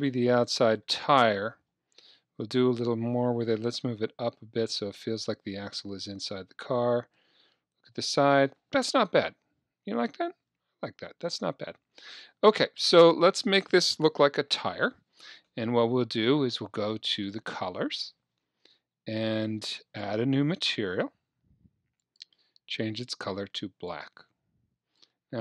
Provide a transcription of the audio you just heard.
be the outside tire. We'll do a little more with it. Let's move it up a bit so it feels like the axle is inside the car. Look at the side. That's not bad. You like that? Like that. That's not bad. Okay, so let's make this look like a tire. And what we'll do is we'll go to the colors and add a new material. Change its color to black.